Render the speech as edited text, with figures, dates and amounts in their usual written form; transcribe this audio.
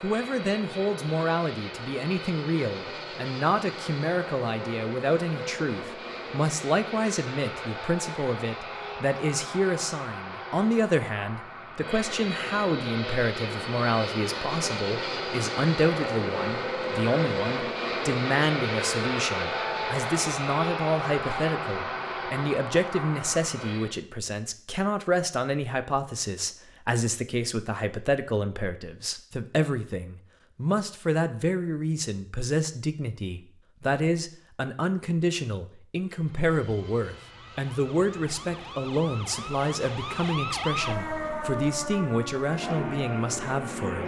Whoever then holds morality to be anything real, and not a chimerical idea without any truth, must likewise admit the principle of it that is here assigned. On the other hand, the question how the imperative of morality is possible is undoubtedly one, the only one, demanding a solution, as this is not at all hypothetical, and the objective necessity which it presents cannot rest on any hypothesis, as is the case with the hypothetical imperatives. Everything must for that very reason possess dignity, that is, an unconditional, incomparable worth, and the word respect alone supplies a becoming expression for the esteem which a rational being must have for it.